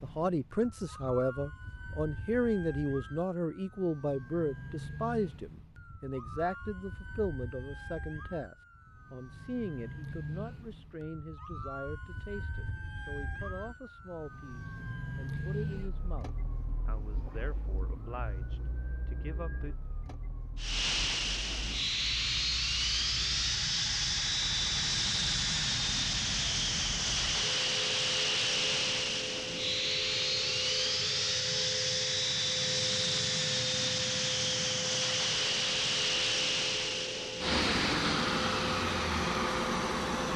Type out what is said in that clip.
The haughty princess, however, on hearing that he was not her equal by birth, despised him and exacted the fulfillment of a second task. On seeing it, he could not restrain his desire to taste it, so he cut off a small piece and put it in his mouth. I was therefore obliged to give up the...